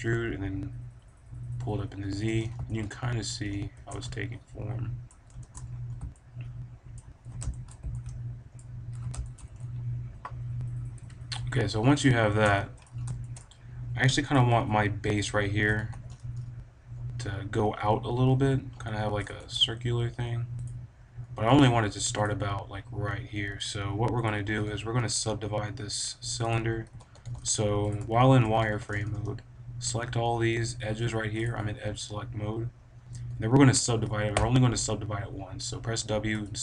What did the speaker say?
extrude, and then pull it up in the Z, and you can kind of see how it's taking form. Okay, so once you have that, I actually kind of want my base right here to go out a little bit, kind of have like a circular thing, but I only want it to start about like right here. So what we're going to do is we're going to subdivide this cylinder. So while in wireframe mode, select all these edges right here. I'm in edge select mode. And then we're going to subdivide it. We're only going to subdivide it once. So press W